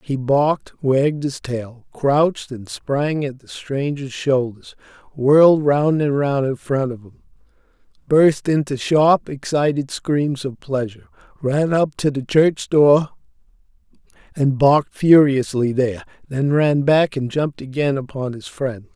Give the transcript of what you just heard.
He balked, wagged his tail, crouched, and sprang at the stranger's shoulders, whirled round and round in front of him, burst into sharp, excited screams of pleasure, ran up to the church door and barked furiously there, then ran back and jumped again upon his friend.